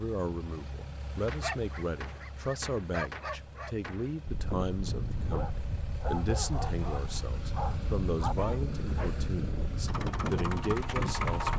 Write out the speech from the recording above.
our removal. Let us make ready, truss our baggage, take leave betimes of the company, and disentangle ourselves from those violent importunities that engage us elsewhere.